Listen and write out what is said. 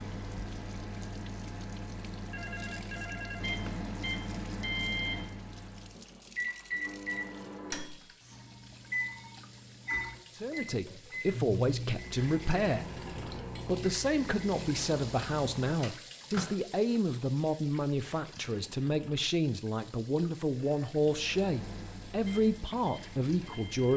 Eternity, if always kept in repair. But the same could not be said of the house now. It is the aim of the modern manufacturers to make machines like the wonderful one-horse shay, every part of equal durability.